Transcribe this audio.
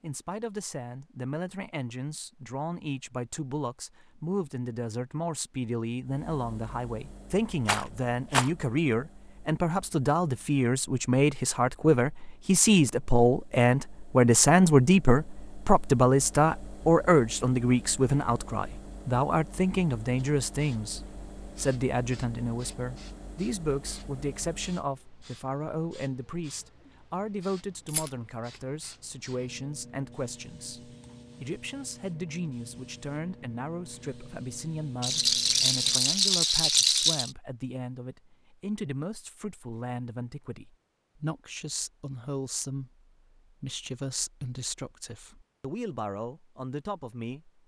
In spite of the sand, the military engines, drawn each by 2 bullocks, moved in the desert more speedily than along the highway. Thinking out, then, a new career, and perhaps to dull the fears which made his heart quiver, he seized a pole and, where the sands were deeper, propped the ballista or urged on the Greeks with an outcry. "Thou art thinking of dangerous things," said the adjutant in a whisper. These books, with the exception of The Pharaoh and the Priest, are devoted to modern characters, situations, and questions. Egyptians had the genius which turned a narrow strip of Abyssinian mud and a triangular patch of swamp at the end of it into the most fruitful land of antiquity. Noxious, unwholesome, mischievous, and destructive. The wheelbarrow on the top of me